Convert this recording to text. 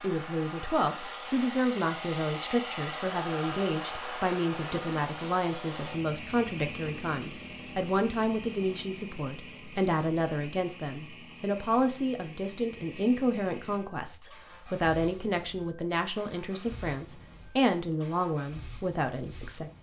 He was Louis XII, who deserved Machiavelli's strictures for having engaged, by means of diplomatic alliances of the most contradictory kind, at one time with the Venetian support, and at another against them, in a policy of distant and incoherent conquests, without any connection with the national interests of France, and, in the long run, without any success.